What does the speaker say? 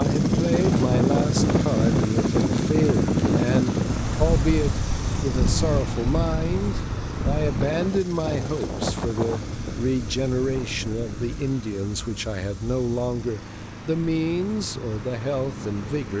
I played my last card a little thin, and, albeit with a sorrowful mind, I abandoned my hopes for the regeneration of the Indians which I had no longer the means or the health and vigor